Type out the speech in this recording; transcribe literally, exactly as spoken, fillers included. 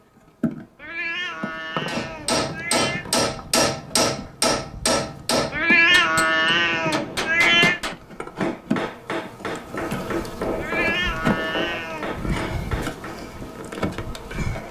(no speech)